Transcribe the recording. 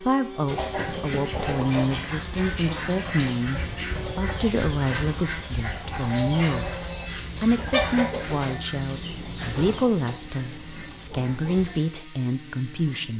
Five Oaks awoke to a new existence on the first morning after the arrival of its guest from New York, an existence of wild shouts, gleeful laughter, scampering feet, and confusion.